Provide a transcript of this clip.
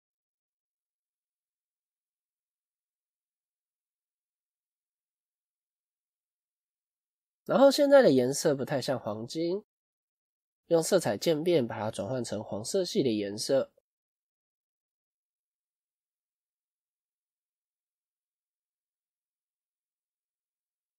然后现在的颜色不太像黄金，用色彩渐变把它转换成黄色系的颜色。